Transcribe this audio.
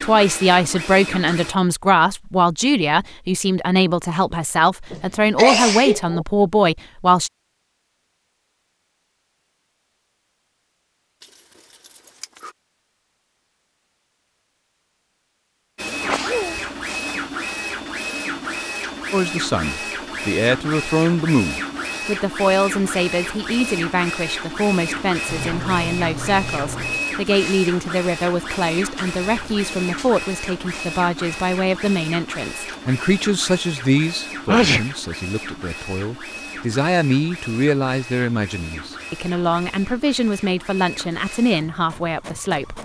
Twice the ice had broken under Tom's grasp, while Julia, who seemed unable to help herself, had thrown all her weight on the poor boy, while she... Or is the sun, the heir to the throne of the moon? With the foils and sabres, he easily vanquished the foremost fencers in high and low circles. The gate leading to the river was closed, and the refuse from the fort was taken to the barges by way of the main entrance. And creatures such as these, thought Prince as he looked at their toil, desire me to realize their imaginings. Taken along, and provision was made for luncheon at an inn halfway up the slope.